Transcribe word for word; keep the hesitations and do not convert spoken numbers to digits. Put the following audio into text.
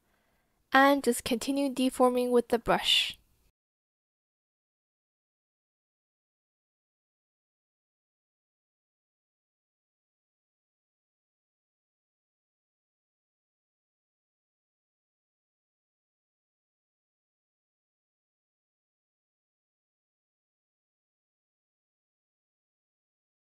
and just continue deforming with the brush.